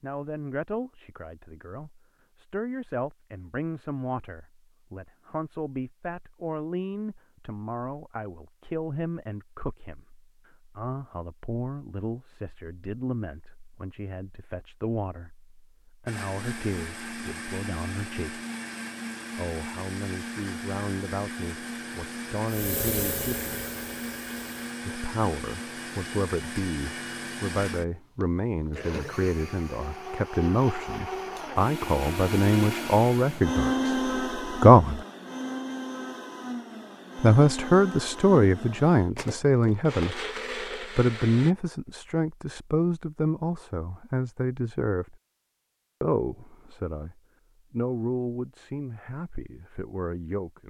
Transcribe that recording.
"Now then, Gretel," she cried to the girl, "stir yourself and bring some water. Let Hansel be fat or lean, to-morrow I will kill him and cook him." Ah, how the poor little sister did lament when she had to fetch the water, and how her tears would flow down her cheeks. "Oh, how many seas round about me, what dawning dreaming secrets! This power, whatsoever it be, whereby they remain as they were created and are kept in motion, I call by the name which all recognize, God. Thou hast heard the story of the giants assailing heaven, but a beneficent strength disposed of them also, as they deserved." "Oh," said I, "no rule would seem happy if it were a yoke